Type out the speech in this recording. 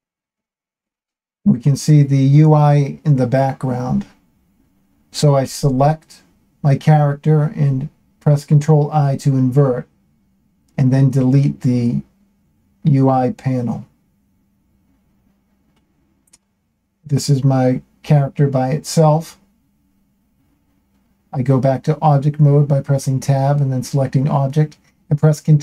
We can see the UI in the background. So I select my character and press Ctrl-I to invert, and then delete the UI panel. This is my character by itself. I go back to object mode by pressing Tab and then selecting object, and press Ctrl